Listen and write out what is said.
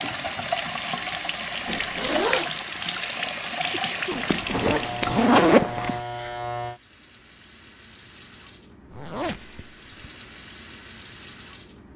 (no speech)